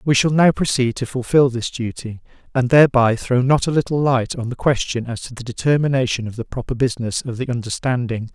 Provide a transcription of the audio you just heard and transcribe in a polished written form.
We shall now proceed to fulfil this duty, and thereby throw not a little light on the question as to the determination of the proper business of the understanding,